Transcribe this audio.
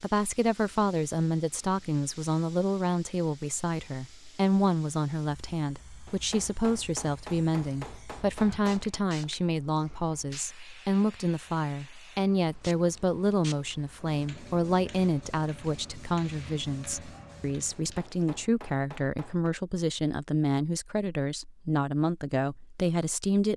A basket of her father's unmended stockings was on the little round table beside her, and one was on her left hand, which she supposed herself to be mending. But from time to time she made long pauses, and looked in the fire, and yet there was but little motion of flame, or light in it out of which to conjure visions. Respecting the true character and commercial position of the man whose creditors, not a month ago, they had esteemed it